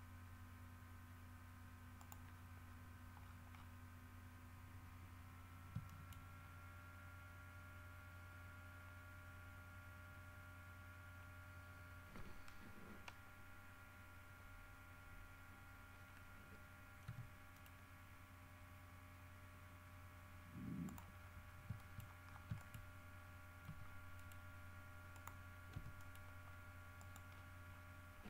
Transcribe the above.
(no speech)